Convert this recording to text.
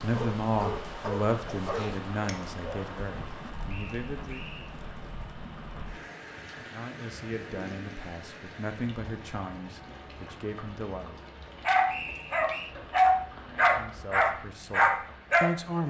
One of them all loved and hated none as I did her, and he vividly not as he had done in the past, with nothing but her charms, which gave him delight, himself her soul. Transform